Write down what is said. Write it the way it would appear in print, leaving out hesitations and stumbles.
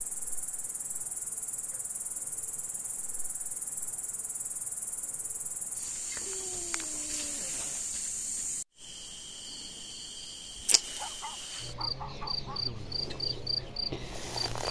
(no speech)